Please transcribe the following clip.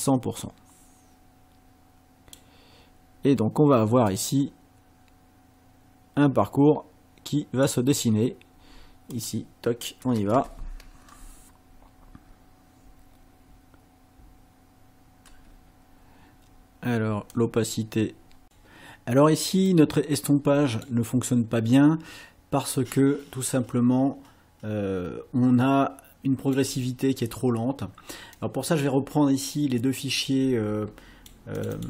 100%. Et donc on va avoir ici un parcours qui va se dessiner. Ici, toc, on y va. Alors, l'opacité. Alors ici, notre estompage ne fonctionne pas bien parce que tout simplement, on a une progressivité qui est trop lente. Alors pour ça, je vais reprendre ici les deux fichiers